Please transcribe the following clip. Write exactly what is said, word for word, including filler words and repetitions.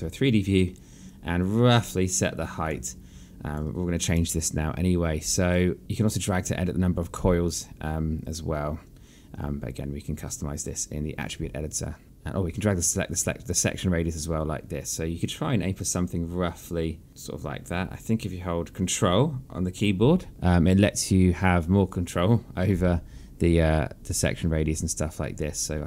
So a three D view and roughly set the height. Um, we're going to change this now anyway. So you can also drag to edit the number of coils um, as well. Um, but again, we can customize this in the attribute editor. And, oh, we can drag the select the select the section radius as well, like this. So you could try and aim for something roughly sort of like that. I think if you hold Control on the keyboard, um, it lets you have more control over the uh, the section radius and stuff like this. So